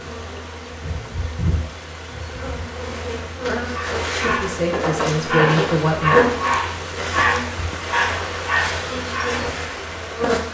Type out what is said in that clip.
Keep the safe distance waiting for what now?